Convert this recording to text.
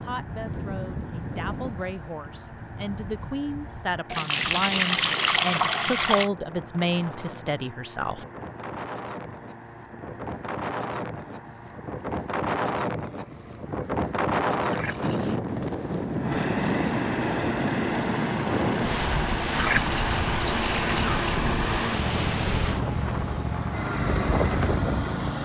Hot Best rode a dapple gray horse, and the queen sat upon the lion and took hold of its mane to steady herself.